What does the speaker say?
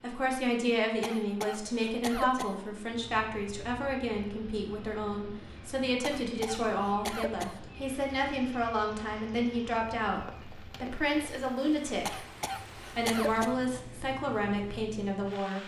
Of course, the idea of the enemy was to make it impossible for French factories to ever again compete with their own, so they attempted to destroy all they left. He said nothing for a long time, and then he dropped out. The prince is a lunatic. And a marvelous cycloramic painting of the war.